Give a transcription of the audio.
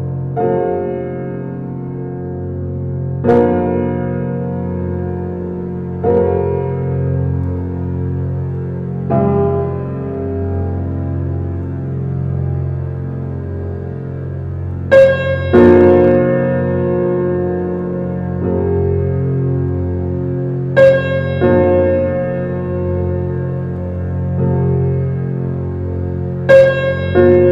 (no speech)